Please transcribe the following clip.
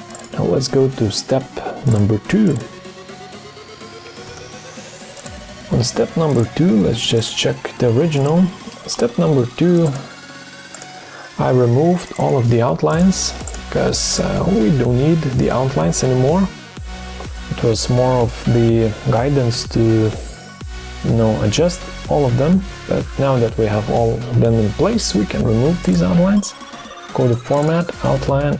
Now let's go to step number 2. On step number 2, let's just check the original. Step number 2, I removed all of the outlines because we don't need the outlines anymore. It was more of the guidance to adjust all of them, but now that we have all of them in place, we can remove these outlines. Go to Format, Outline,